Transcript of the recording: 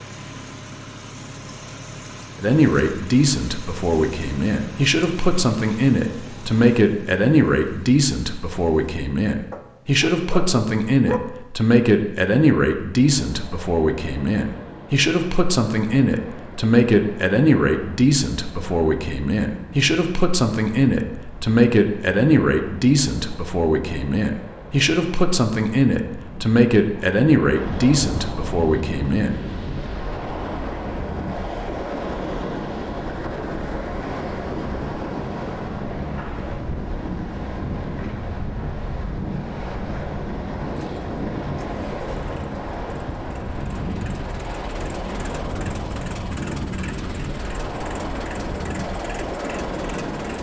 At any rate, decent before we came in. He should have put something in it to make it, at any rate, decent before we came in. He should have put something in it to make it, at any rate, decent before we came in. He should have put something in it to make it, at any rate, decent before we came in. He should have put something in it to make it, at any rate, decent before we came in. He should have put something in it to make it, at any rate, decent before we came in.